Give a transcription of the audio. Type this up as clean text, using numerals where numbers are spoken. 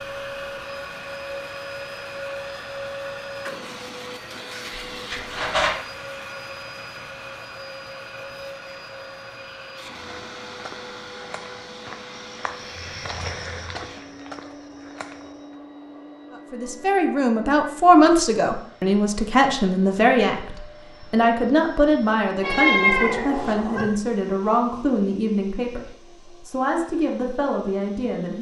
For this very room about 4 months ago, and it was to catch him in the very act, and I could not but admire the cunning with which my friend had inserted a wrong clue in the evening paper, so as to give the fellow the idea that he